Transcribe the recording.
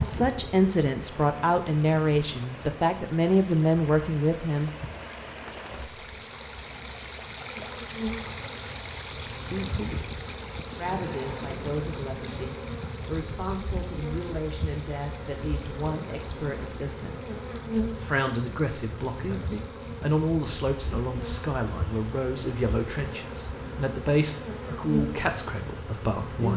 Such incidents brought out in narration the fact that many of the men working with him ravages like those of leprosy were responsible for the mutilation and death of at least one expert assistant. Frowned an aggressive blockade, and on all the slopes and along the skyline were rows of yellow trenches, and at the base a cool cat's cradle of barbed wire.